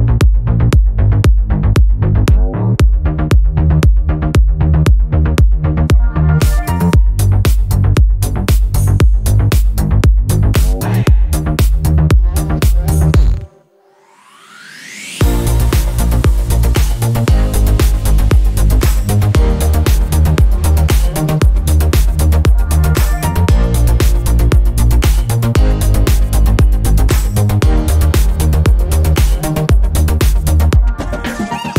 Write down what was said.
(no speech)